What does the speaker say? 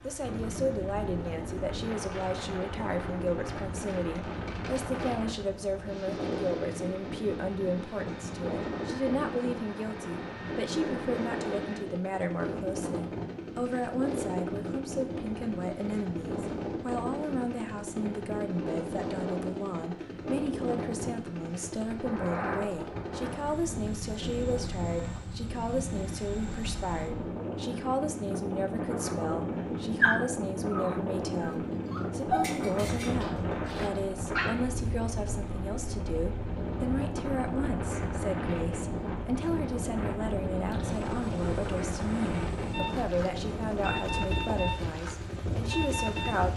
This idea so delighted Nancy that she was obliged to retire from Gilbert's proximity, lest the family should observe her mirth at Gilbert's and impute undue importance to it. She did not believe him guilty, but she preferred not to look into the matter more closely. Over at one side were clumps of pink and white anemones, while all around the house and in the garden beds that dotted the lawn, many-colored chrysanthemums stood up in bright array. She called his names till she was tired. She called his names till we perspired. She called us names we never could spell. She called us names we never may tell. Suppose you go over now. That is, unless you girls have something else to do. Then write to her at once, said Grace, and tell her to send her letter in an outside envelope addressed to me. So clever that she found out how to make butterflies, and she was so proud